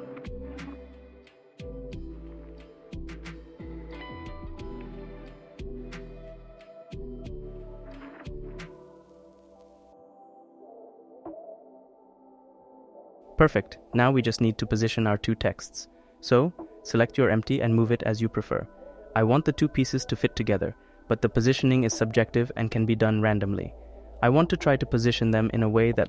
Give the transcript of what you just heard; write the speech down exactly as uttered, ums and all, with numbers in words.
Perfect. Now we just need to position our two texts. So, select your empty and move it as you prefer. I want the two pieces to fit together, but the positioning is subjective and can be done randomly. I want to try to position them in a way that